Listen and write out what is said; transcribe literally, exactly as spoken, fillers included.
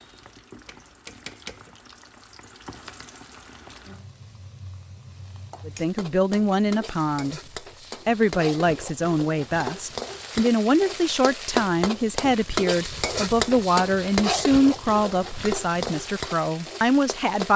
Would think of building one in a pond. Everybody likes his own way best, and in a wonderfully short time his head appeared above the water, and he soon crawled up beside Mister Crow. Time was had by